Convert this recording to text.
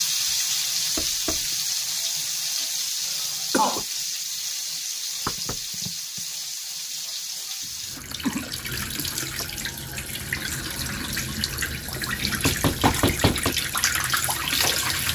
(no speech)